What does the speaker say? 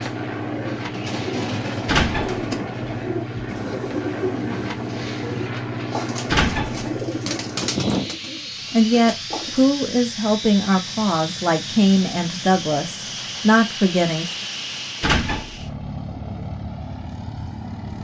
And yet, who is helping our cause like Cain and Douglas, not forgetting